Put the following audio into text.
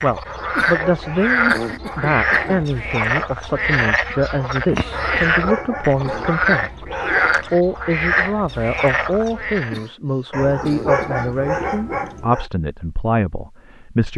Well, but does there that anything of such a nature as this can be looked upon with contempt? Or is it rather of all things most worthy of veneration? Obstinate and pliable, Mr.